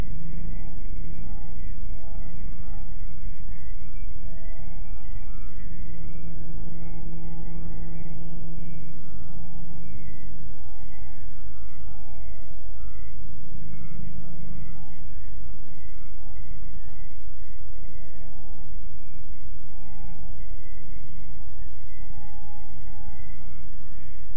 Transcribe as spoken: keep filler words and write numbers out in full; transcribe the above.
(no speech)